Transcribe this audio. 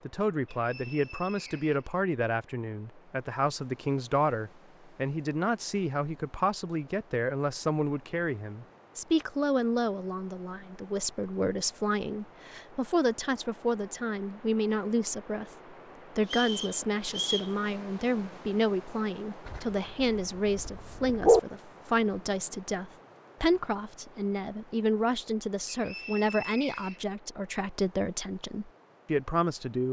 The toad replied that he had promised to be at a party that afternoon, at the house of the king's daughter, and he did not see how he could possibly get there unless someone would carry him. Speak low and low along the line, the whispered word is flying. Before the touch, before the time, we may not lose a breath. Their guns must smash us to the mire, and there will be no replying, till the hand is raised to fling us for the final dice to death. Pencroft and Neb even rushed into the surf whenever any object attracted their attention. He had promised to do